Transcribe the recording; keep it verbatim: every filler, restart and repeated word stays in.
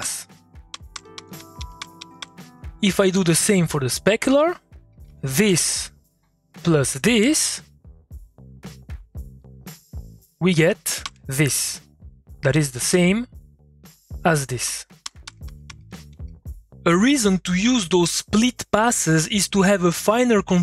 If I do the same for the specular, this plus this, we get this. That is the same as this. A reason to use those split passes is to have a finer control